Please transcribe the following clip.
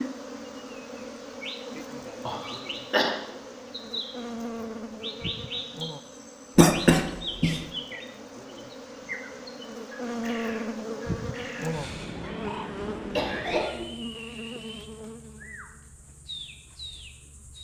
(no speech)